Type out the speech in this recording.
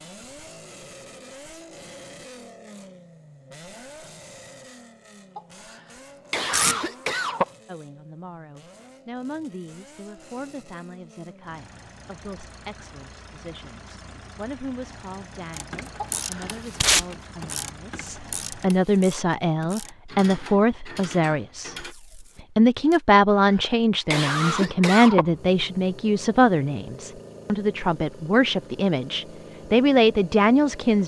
On the morrow. Now among these there were 4 of the family of Zedekiah, of most excellent dispositions, one of whom was called Daniel, another was called Ananias, another Misael, and the 4th Azarias. And the king of Babylon changed their names and commanded that they should make use of other names. Unto the trumpet worship the image. They relate that Daniel's kinsmen